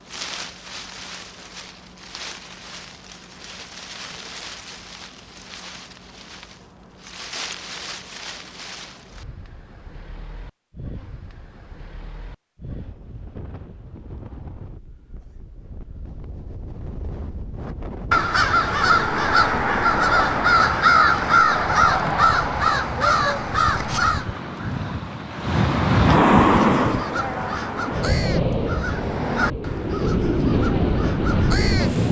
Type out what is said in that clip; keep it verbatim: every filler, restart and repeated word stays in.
(no speech)